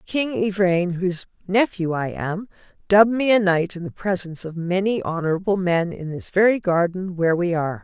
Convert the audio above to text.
King Ivain, whose nephew I am, dubbed me a knight in the presence of many honourable men in this very garden where we are.